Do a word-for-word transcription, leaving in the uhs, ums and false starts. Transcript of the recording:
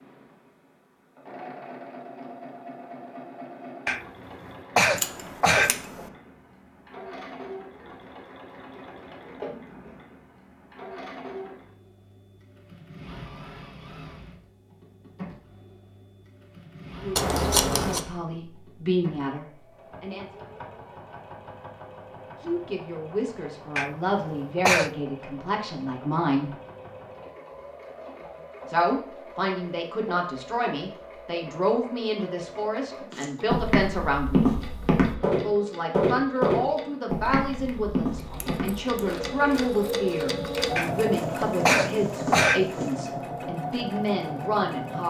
Polly, beaming at her. An answer. You give your whiskers for a lovely, variegated complexion like mine. So, finding they could not destroy me, they drove me into this forest and built a fence around me. It goes like thunder all through the valleys and woodlands, and children tremble with fear, and women cover their heads with aprons, and big men run and hide.